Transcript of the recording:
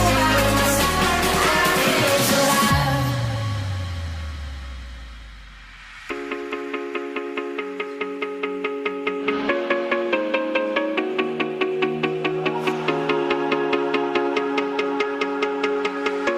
(no speech)